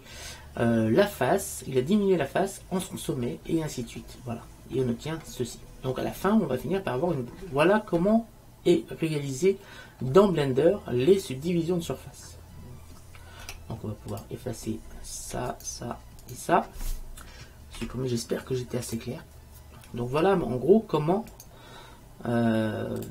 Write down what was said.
la face, il a diminué la face en son sommet, et ainsi de suite. Voilà, et on obtient ceci. Donc à la fin, on va finir par avoir une... Voilà comment est réalisé dans Blender les subdivisions de surface. Donc on va pouvoir effacer ça, ça et ça. Supprimer, j'espère que j'étais assez clair. Donc voilà en gros comment